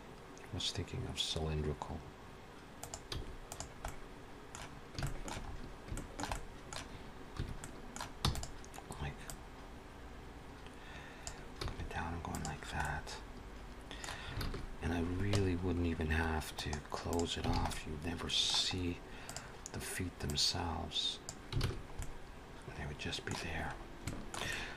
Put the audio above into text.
I was thinking of cylindrical. Like, put it down and going like that. And I really wouldn't even have to close it off. You'd never see the feet themselves. They would just be there.